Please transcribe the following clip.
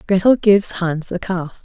Gretel gives Hans a calf.